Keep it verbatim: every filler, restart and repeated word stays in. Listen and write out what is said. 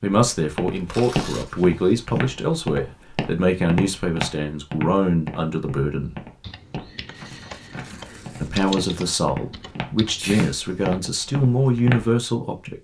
We must therefore import corrupt weeklies published elsewhere that make our newspaper stands groan under the burden. The powers of the soul. Which genus regards a still more universal object?